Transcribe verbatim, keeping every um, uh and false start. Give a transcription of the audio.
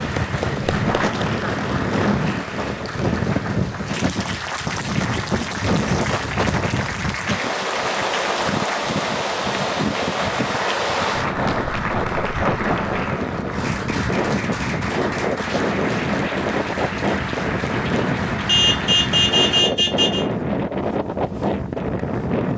(no speech)